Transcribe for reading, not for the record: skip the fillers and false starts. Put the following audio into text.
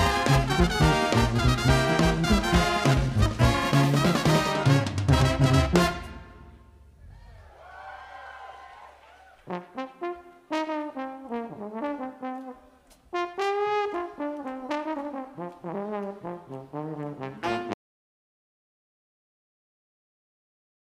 (no speech)